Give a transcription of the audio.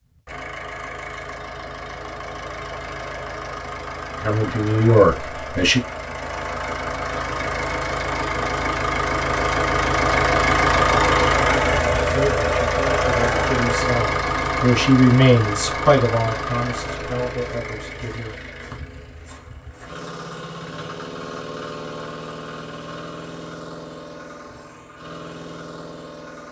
Hamilton, New York, Michigan. Where she remained in spite of all promises, powerful efforts to get her.